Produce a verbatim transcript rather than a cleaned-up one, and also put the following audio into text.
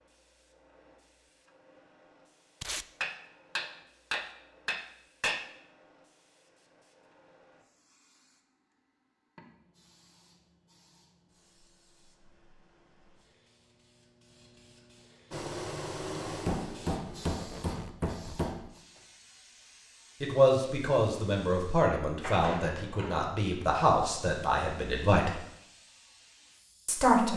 It was because the Member of Parliament found that he could not leave the House that I had been invited. Starter.